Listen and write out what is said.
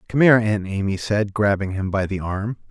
"Come here," Aunt Amy said, grabbing him by the arm.